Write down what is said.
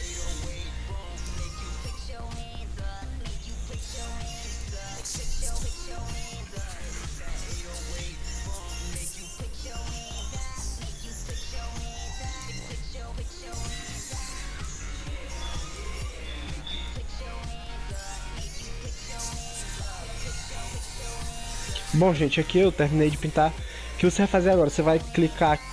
Bom, gente, aqui eu terminei de pintar. O que você vai fazer agora? Você vai clicar